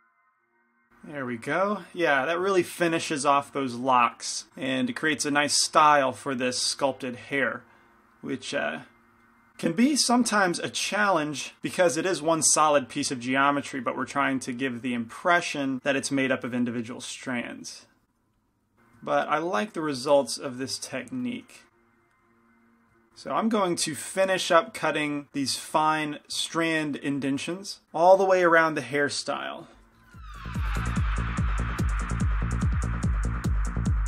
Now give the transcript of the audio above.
There we go. Yeah, that really finishes off those locks, and it creates a nice style for this sculpted hair, which can be sometimes a challenge because it is one solid piece of geometry, but we're trying to give the impression that it's made up of individual strands. But I like the results of this technique. So I'm going to finish up cutting these fine strand indentions all the way around the hairstyle.